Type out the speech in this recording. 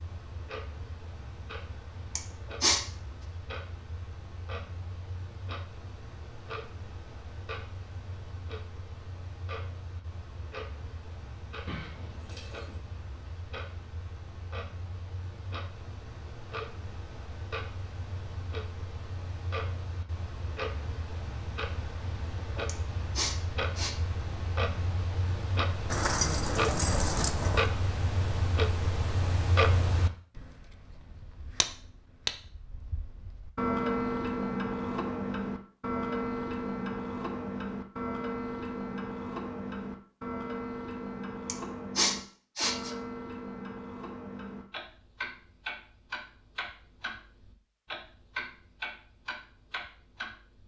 (no speech)